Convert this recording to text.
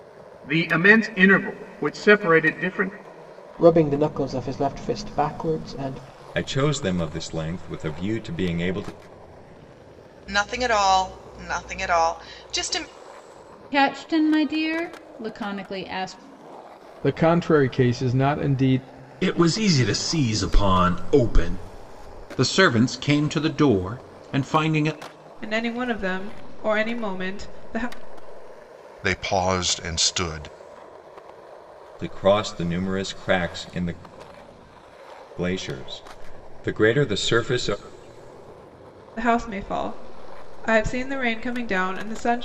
The immense interval which separated different... Rubbing the knuckles of his left fist backwards and... I chose them of this length with a view to being able to... Nothing at all. Nothing at all. Just a... Catchton, my dear? Laconically asked. The contrary case is not indeed... It was easy to seize upon open. The servants came to the door, and finding it... And any one of them, or any moment, They paused and stood. They crossed the numerous cracks in the glaciers. The greater the surface of... The house may fall. I have seen the rain coming down and the sun